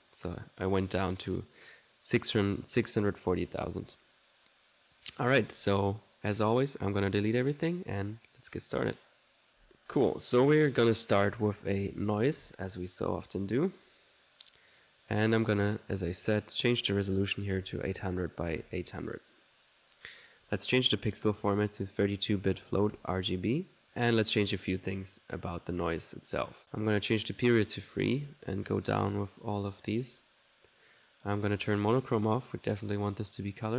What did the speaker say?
So I went down to 640,000. All right, so as always, I'm gonna delete everything and let's get started. Cool, so we're gonna start with a noise, as we so often do. And I'm gonna, as I said, change the resolution here to 800 by 800. Let's change the pixel format to 32-bit float RGB. And let's change a few things about the noise itself. I'm gonna change the period to 3 and go down with all of these. I'm gonna turn monochrome off. We definitely want this to be colored.